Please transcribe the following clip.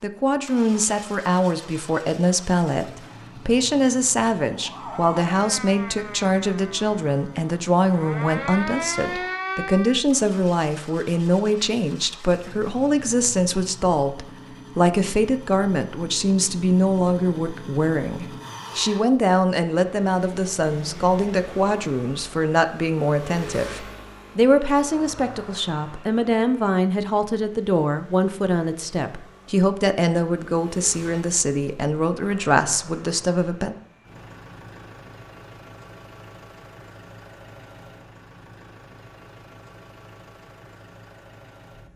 The quadroon sat for hours before Edna's pallet, patient as a savage, while the housemaid took charge of the children and the drawing room went undusted. The conditions of her life were in no way changed, but her whole existence was dulled, like a faded garment which seems to be no longer worth wearing. She went down and let them out of the sun, scolding the quadroons for not being more attentive. They were passing a spectacle shop, and Madame Vine had halted at the door, one foot on its step. She hoped that Edna would go to see her in the city and wrote her address with the stub of a pen.